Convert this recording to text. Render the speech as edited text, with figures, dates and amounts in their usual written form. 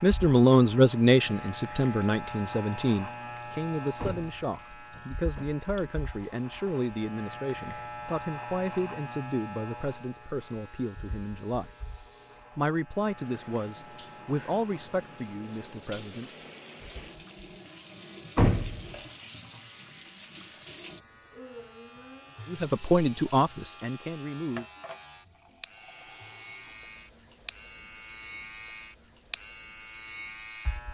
Mr. Malone's resignation in September 1917 came with a sudden shock, because the entire country, and surely the administration, thought him quieted and subdued by the President's personal appeal to him in July. My reply to this was, "With all respect for you, Mr. President, you have appointed to office and can remove